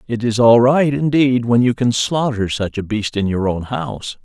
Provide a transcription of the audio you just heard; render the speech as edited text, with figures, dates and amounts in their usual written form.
It is all right indeed when you can slaughter such a beast in your own house.